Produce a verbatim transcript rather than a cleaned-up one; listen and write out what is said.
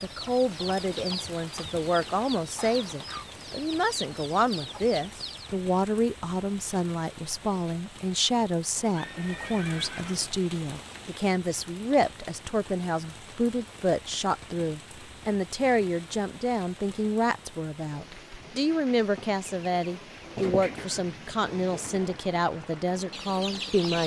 The cold-blooded insolence of the work almost saves it, but he mustn't go on with this. The watery autumn sunlight was falling, and shadows sat in the corners of the studio. The canvas ripped as Torpenhow's booted foot shot through, and the terrier jumped down thinking rats were about. Do you remember Cassavetti, who worked for some continental syndicate out with the desert column? Being my